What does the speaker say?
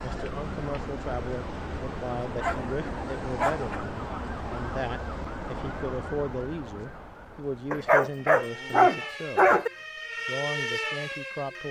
Mr. Uncommercial Traveler replied that he wished it were better money, and that, if he could afford the leisure, he would use his endeavors to make it so. Drawing the scanty crop